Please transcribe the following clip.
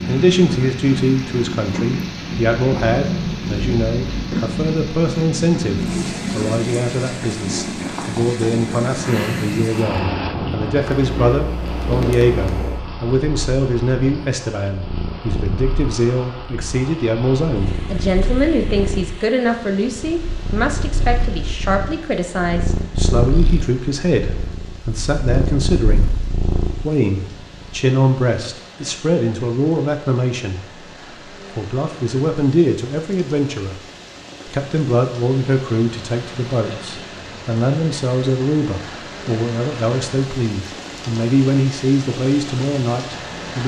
In addition to his duty to his country, the Admiral had, as you know, a further personal incentive arising out of that business aboard the Encarnacion a year ago, and the death of his brother, Don Diego, and with him sailed his nephew Esteban, whose vindictive zeal exceeded the Admiral's own. A gentleman who thinks he's good enough for Lucy must expect to be sharply criticized. Slowly he drooped his head, and sat there considering, weighing, chin on breast. It spread into a roar of acclamation, for bluff is a weapon dear to every adventurer. Captain Blood ordered her crew to take to the boats, and land themselves at Aruba, or wherever else they pleased, and maybe when he sees the blaze tomorrow night,